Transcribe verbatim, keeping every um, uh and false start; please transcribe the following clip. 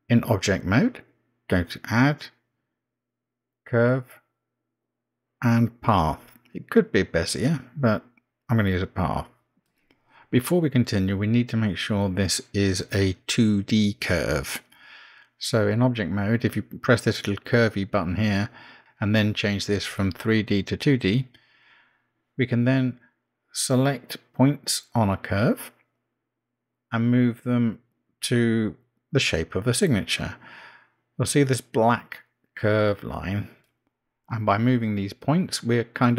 In object mode, go to Add, Curve, and Path. It could be Bezier, but I'm going to use a path. Before we continue, we need to make sure this is a two D curve. So in object mode, if you press this little curvy button here, and then change this from three D to two D, we can then select points on a curve and move them to the shape of a signature. You'll see this black curve line, and by moving these points, we're kind of